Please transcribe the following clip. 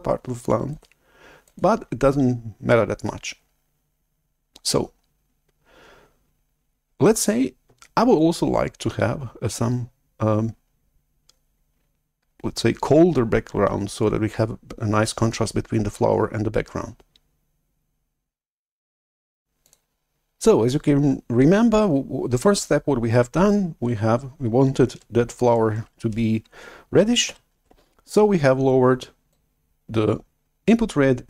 part of the flan, but it doesn't matter that much. So let's say I would also like to have some let's say colder background, so that we have a nice contrast between the flower and the background. So as you can remember, the first step what we have done, we wanted that flower to be reddish, so we have lowered the input red